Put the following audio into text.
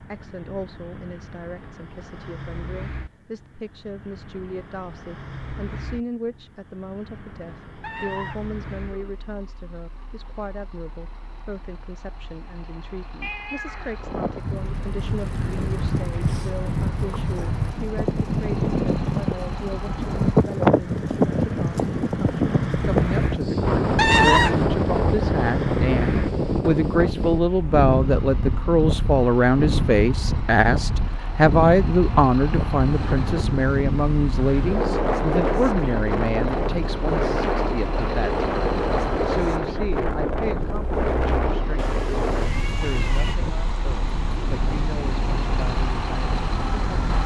excellent also in its direct simplicity of rendering, is the picture of Miss Juliet Darcy, and the scene in which, at the moment of her death, the old woman's memory returns to her is quite admirable, both in conception and in treatment. Mrs. Craik's article on the condition of the English stage will, I feel sure, be read with great interest by all who are watching the development of the dramatic art in the country. Coming up to the curtain, took off his hat and, with a graceful little bow that let the curls fall around his face, asked, "Have I the honor to find the Princess Mary among these ladies?" With an ordinary man, it takes 1/60th of that time. So you see, I pay a compliment to your strength. There is nothing on earth, but you know as much about it as I do.